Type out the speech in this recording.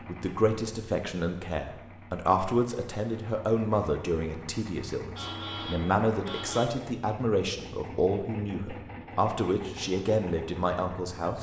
with the greatest affection and care, and afterwards attended her own mother during a tedious illness, in a manner that excited the admiration of all who knew her. After which she again lived in my uncle's house,